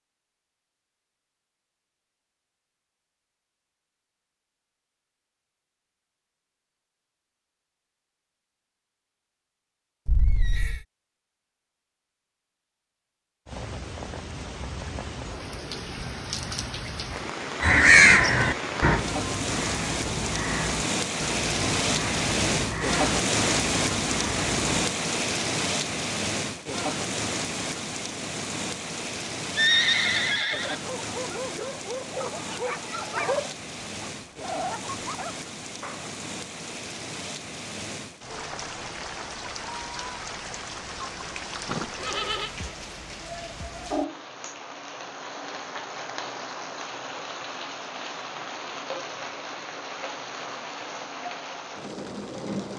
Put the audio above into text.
(no speech)